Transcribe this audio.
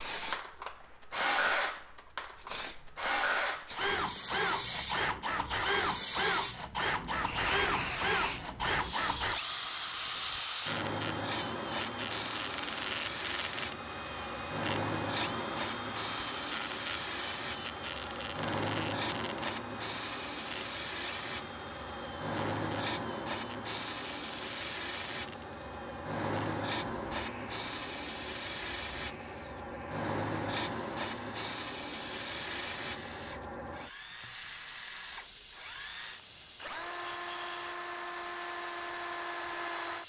(no speech)